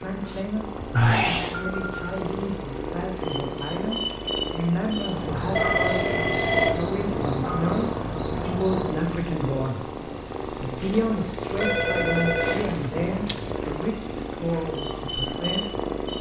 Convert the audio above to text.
China Ai, actually thriving thanks to volcanoes and not just to hot air volcanoes, it was the African born. Beyond straight magma here and then, the rich core of the percent